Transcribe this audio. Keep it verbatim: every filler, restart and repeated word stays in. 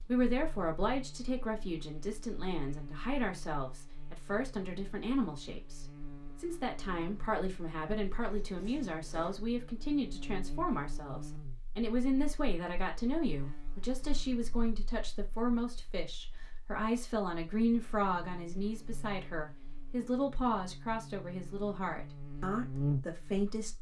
We were therefore obliged to take refuge in distant lands and to hide ourselves, at first under different animal shapes. Since that time, partly from habit and partly to amuse ourselves, we have continued to transform ourselves, and it was in this way that I got to know you. Just as she was going to touch the foremost fish, her eyes fell on a green frog on his knees beside her. His little paws crossed over his little heart. Not the faintest